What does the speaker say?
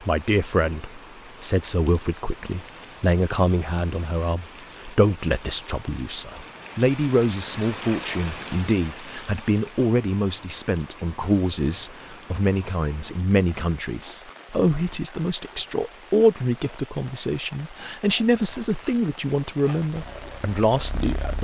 "My dear friend," said Sir Wilfrid quickly, laying a calming hand on her arm, "don't let this trouble you, sir." Lady Rose's small fortune, indeed, had been already mostly spent on causes of many kinds in many countries. "Oh, it is the most extraordinary gift of conversation, and she never says a thing that you want to remember. And lastly,